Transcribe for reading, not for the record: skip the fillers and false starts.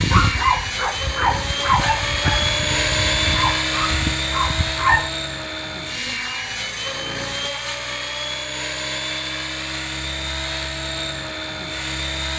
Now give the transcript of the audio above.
(no speech)